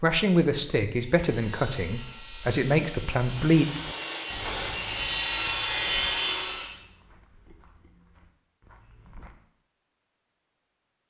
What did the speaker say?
Brushing with a stick is better than cutting, as it makes the plant bleed.